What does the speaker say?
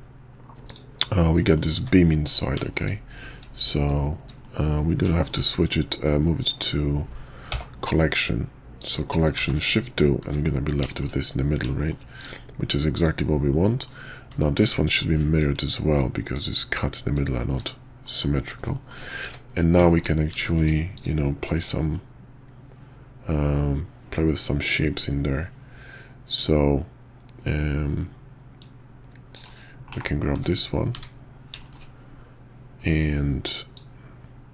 we get this beam inside. Okay, so we're gonna have to switch it, move it to collection. So collection, shift 2, and we're gonna be left with this in the middle, right? Which is exactly what we want. Now this one should be mirrored as well, because these cuts in the middle are not symmetrical. And now we can actually, you know, play with some shapes in there. So we can grab this one and